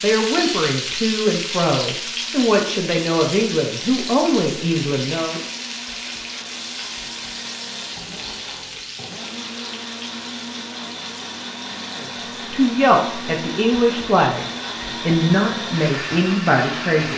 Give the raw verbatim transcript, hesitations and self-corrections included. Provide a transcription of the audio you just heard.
They are whimpering to and fro. And what should they know of England, who only England knows? To yelp at the English flag and not make anybody crazy.